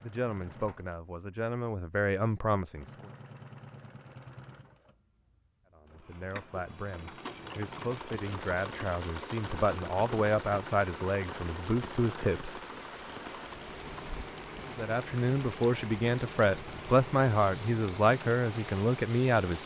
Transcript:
The gentleman spoken of was a gentleman with a very unpromising square hat on with a narrow flat brim. His close-fitting drab trousers seemed to button all the way up outside his legs from his boots to his hips. That afternoon before she began to fret, bless my heart, he's as like her as he can look at me out of his